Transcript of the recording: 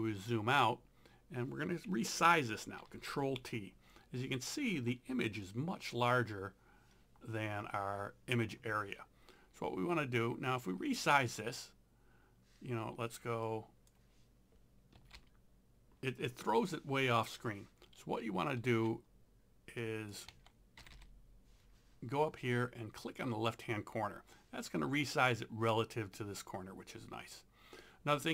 is zoom out, and we're going to resize this now, Control T. As you can see, the image is much larger than our image area. So what we want to do, now if we resize this, you know, let's go, it throws it way off screen. So what you want to do is go up here and click on the left-hand corner. That's going to resize it relative to this corner, which is nice. Another thing